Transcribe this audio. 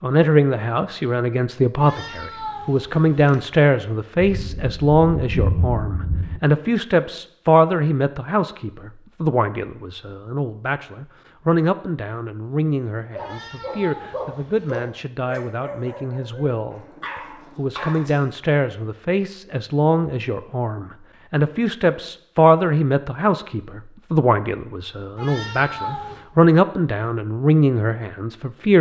On entering the house he ran against the apothecary, who was coming downstairs with a face as long as your arm, and a few steps farther he met the housekeeper, for the wine dealer was an old bachelor, running up and down and wringing her hands for fear that the good man should die without making his will, who was coming downstairs with a face as long as your arm, and a few steps farther he met the housekeeper, for the wine dealer was an old bachelor, running up and down and wringing her hands for fear